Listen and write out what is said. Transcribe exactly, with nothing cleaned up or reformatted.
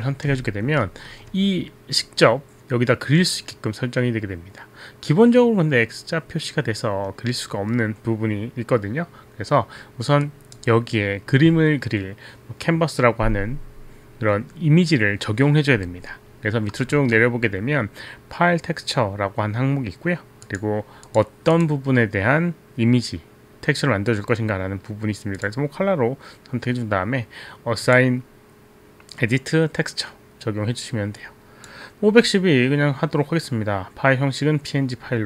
선택해주게 되면 이 직접 여기다 그릴 수 있게끔 설정이 되게 됩니다. 기본적으로 근데 X자 표시가 돼서 그릴 수가 없는 부분이 있거든요. 그래서 우선 여기에 그림을 그릴 캔버스라고 하는 그런 이미지를 적용해 줘야 됩니다. 그래서 밑으로 쭉 내려보게 되면 파일 텍스처라고 하는 항목이 있고요. 그리고 어떤 부분에 대한 이미지 텍스처를 만들어줄 것인가 라는 부분이 있습니다. 그래서 뭐 컬러로 선택해 준 다음에 assign edit texture 적용해 주시면 돼요. 오백십이 그냥 하도록 하겠습니다. 파일 형식은 피엔지 파일로